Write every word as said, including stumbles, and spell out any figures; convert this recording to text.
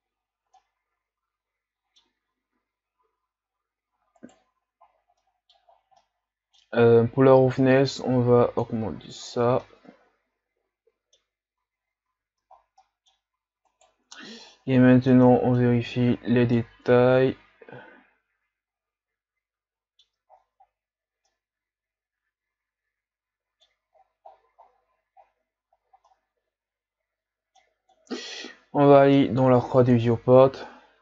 Euh, pour la roughness, on va augmenter ça. Et maintenant, on vérifie les détails. On va aller dans la croix du viewport.